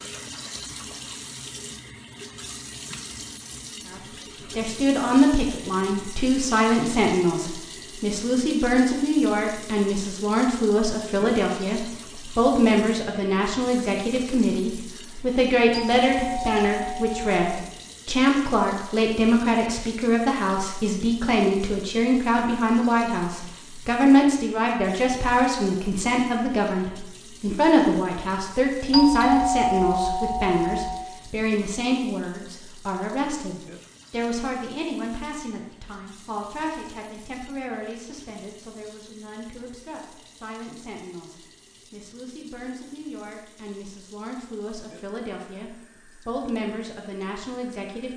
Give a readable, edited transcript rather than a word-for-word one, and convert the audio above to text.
There stood on the picket line 2 silent sentinels, Miss Lucy Burns of New York and Mrs. Lawrence Lewis of Philadelphia, both members of the National Executive Committee, with a great lettered banner which read, "Champ Clark, late Democratic Speaker of the House, is declaiming to a cheering crowd behind the White House. Governments derive their just powers from the consent of the governed." In front of the White House, 13 silent sentinels with banners bearing the same words are arrested. There was hardly anyone passing at the time. All traffic had been temporarily suspended, so there was none to obstruct. Silent sentinels, Miss Lucy Burns of New York and Mrs. Lawrence Lewis of Philadelphia, both members of the National Executive